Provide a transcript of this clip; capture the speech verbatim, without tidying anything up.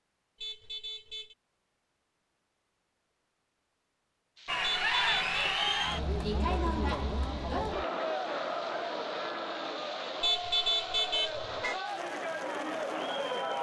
(no speech)